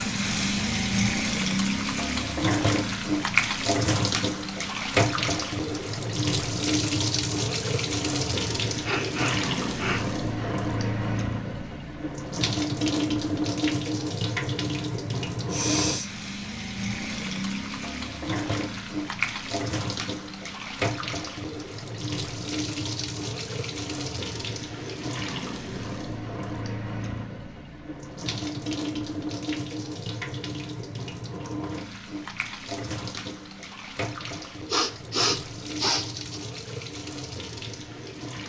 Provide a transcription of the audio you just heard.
(no speech)